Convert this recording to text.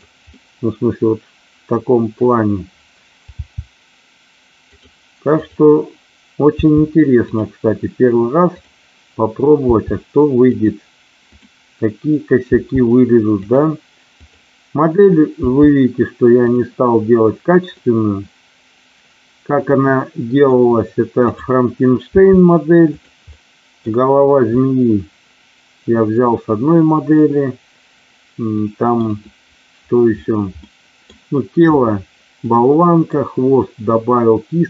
Ну, в смысле, вот в таком плане. Так что очень интересно, кстати, первый раз попробовать, а что выйдет. Какие косяки вылезут, да. Модель, вы видите, что я не стал делать качественную. Как она делалась, это Франкенштейн модель. Голова змеи я взял с одной модели. Там что еще? Ну, тело болванка, хвост добавил кисть